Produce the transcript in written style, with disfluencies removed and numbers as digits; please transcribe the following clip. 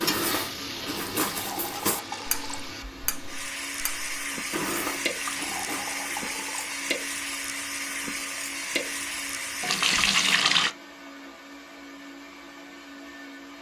(no speech)